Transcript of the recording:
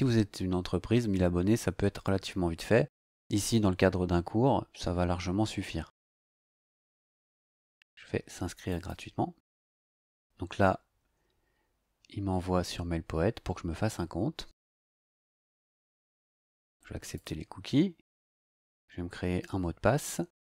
Si vous êtes une entreprise, 1000 abonnés, ça peut être relativement vite fait. Ici, dans le cadre d'un cours, ça va largement suffire. Je fais s'inscrire gratuitement. Donc là, il m'envoie sur MailPoet pour que je me fasse un compte. Je vais accepter les cookies. Je vais me créer un mot de passe.